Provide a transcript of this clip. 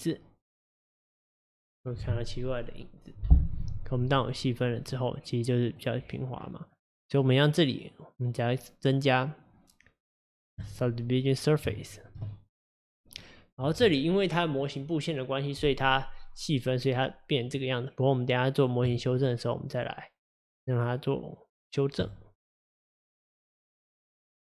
子。我看到奇怪的影子。可我们当我细分了之后，其实就是比较平滑嘛。所以我们让这里我们增加 subdivision surface。然后这里因为它模型布线的关系，所以它细分，所以它变成这个样子。不过我们等一下做模型修正的时候，我们再来让它做修正。